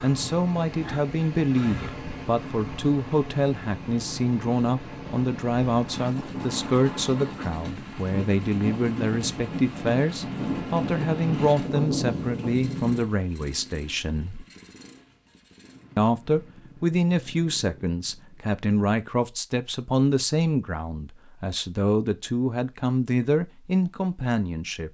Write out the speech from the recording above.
And so might it have been believed, but for 2 hotel hackneys seen drawn up on the drive outside the skirts of the crowd, where they delivered their respective fares, after having brought them separately from the railway station. After, within a few seconds, Captain Ryecroft steps upon the same ground, as though the 2 had come thither in companionship.